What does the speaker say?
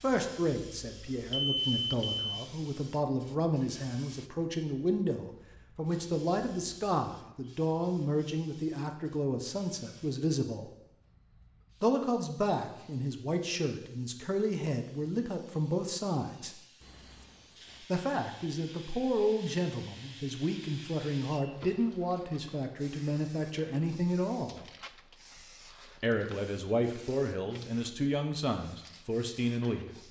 "First rate," said Pierre, looking at Dólokhov, who with a bottle of rum in his hand was approaching the window from which the light of the sky, the dawn merging with the afterglow of sunset, was visible. Dólokhov's back, in his white shirt, and his curly head were lit up from both sides. "The fact is that the poor old gentleman, with his weak and fluttering heart, didn't want his factory to manufacture anything at all." Erik led his wife Thorhild and his two young sons, Thorstein and Leif,